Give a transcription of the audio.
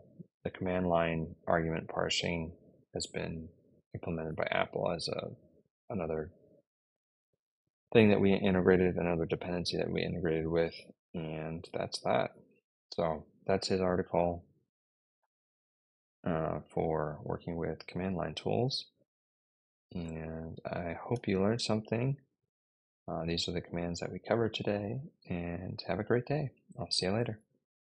the command line argument parsing has been implemented by Apple as another thing that we integrated, another dependency that we integrated with, and that's that. So that's his article for working with command line tools, and I hope you learned something. These are the commands that we covered today, and have a great day. I'll see you later.